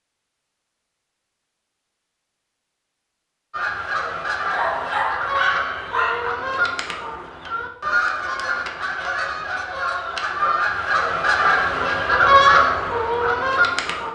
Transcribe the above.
(no speech)